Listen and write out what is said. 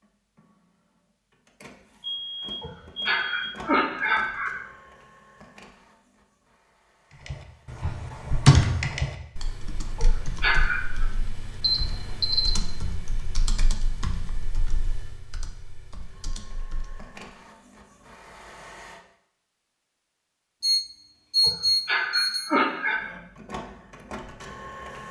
(no speech)